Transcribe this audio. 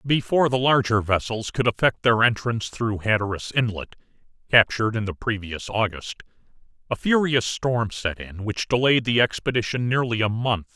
Before the larger vessels could effect their entrance through Hatteras Inlet, captured in the previous August, a furious storm set in which delayed the expedition nearly a month